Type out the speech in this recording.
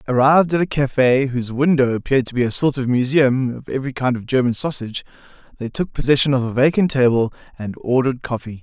Arrived at a cafe whose window appeared to be a sort of museum of every kind of German sausage, they took possession of a vacant table and ordered coffee.